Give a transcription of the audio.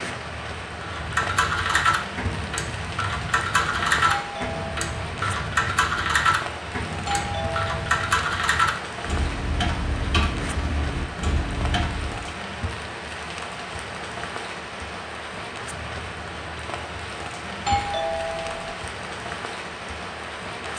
(no speech)